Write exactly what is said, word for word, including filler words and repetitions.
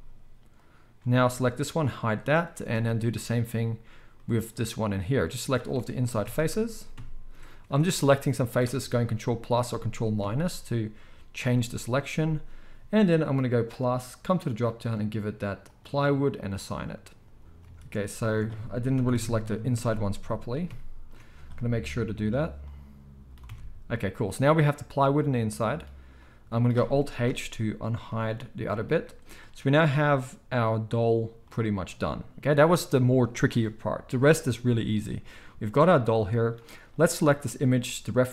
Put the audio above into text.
Now select this one, hide that, and then do the same thing with this one in here. Just select all of the inside faces. I'm just selecting some faces, going Control plus or Control minus to change the selection. And then I'm going to go plus, come to the drop down and give it that plywood and assign it. Okay, so I didn't really select the inside ones properly. I'm going to make sure to do that. Okay, cool. So now we have the plywood on the inside. I'm going to go Alt H to unhide the other bit. So we now have our doll pretty much done. Okay, that was the more trickier part. The rest is really easy. We've got our doll here. Let's select this image, the reference